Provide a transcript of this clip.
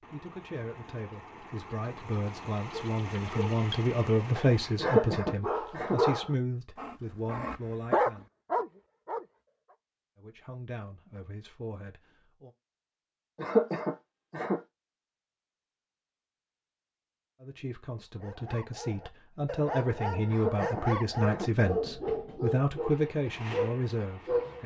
He took a chair at the table, his bright bird's glance wandering from one to the other of the faces opposite him, as he smoothed with one claw-like hand which hung down over his forehead. The Chief Constable to take a seat and tell everything he knew about the previous night's events, without equivocation or reserve.